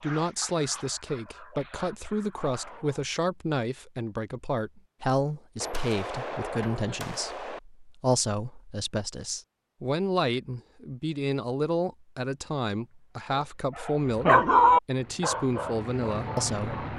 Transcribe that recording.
Do not slice this cake, but cut through the crust with a sharp knife and break apart. Hell is paved with good intentions. Also, asbestos. When light, beat in a little at a time, a half cupful milk, and a teaspoonful vanilla. Also,